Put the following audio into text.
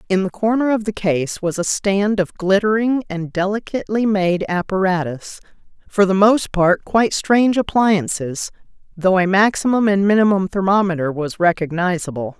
In the corner of the case was a stand of glittering and delicately made apparatus, for the most part quite strange appliances, though a maximum and minimum thermometer was recognizable.